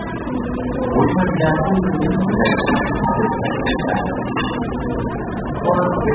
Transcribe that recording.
(no speech)